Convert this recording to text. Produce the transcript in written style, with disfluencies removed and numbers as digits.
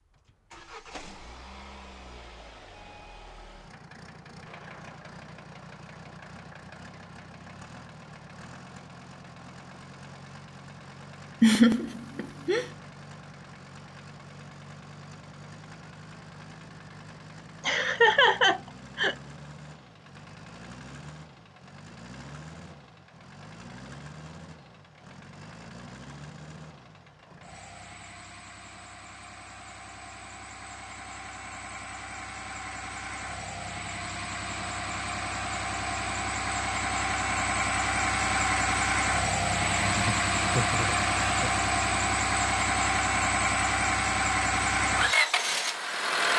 (no speech)